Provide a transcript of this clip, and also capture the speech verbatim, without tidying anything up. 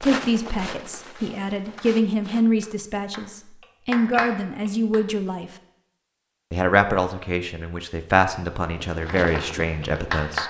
Take these packets," he added, giving him Henry's dispatches, "and guard them as you would your life." They had a rapid altercation in which they fastened upon each other various strange epithets.